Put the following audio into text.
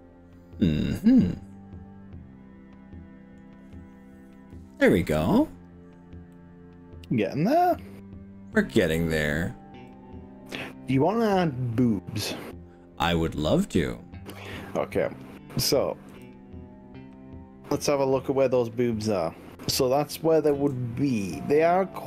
Mm-hmm. There we go. Getting there? We're getting there. Do you want to add boobs? I would love to. Okay, so let's have a look at where those boobs are. So that's where they would be. They are